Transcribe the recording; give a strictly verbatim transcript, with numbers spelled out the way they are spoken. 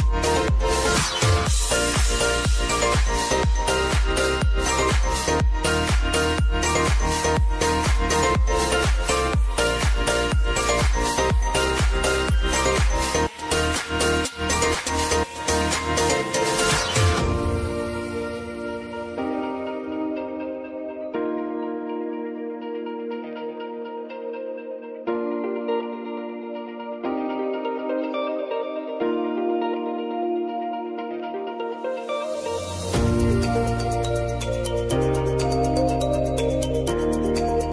(no speech)